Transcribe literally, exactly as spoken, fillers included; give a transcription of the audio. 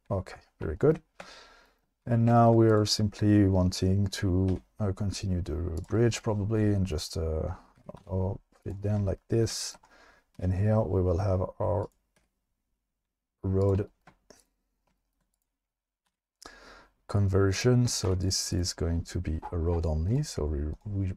Okay, very good. And now we are simply wanting to uh, continue the bridge probably, and just uh, oh, put it down like this. And here we will have our road conversion. So this is going to be a road only. So we, we